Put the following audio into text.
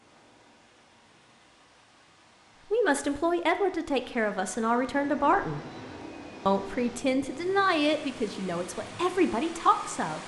We must employ Edward to take care of us in our return to Barton. Don't pretend to deny it, because you know it's what everybody talks of.